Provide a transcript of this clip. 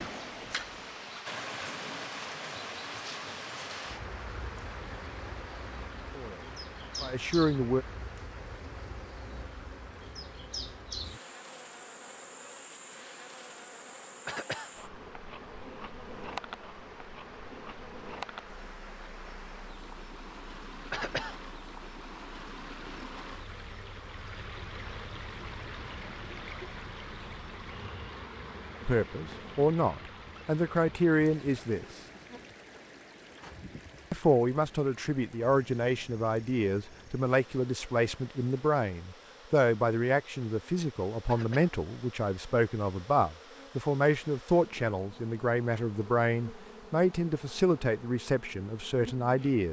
Soil by assuring the work. Purpose or not, and the criterion is this. Therefore, we must not attribute the origination of ideas to molecular displacement in the brain, though by the reaction of the physical upon the mental, which I have spoken of above, the formation of thought channels in the grey matter of the brain may tend to facilitate the reception of certain ideas.